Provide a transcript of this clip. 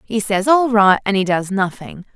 He says all right and he does nothing.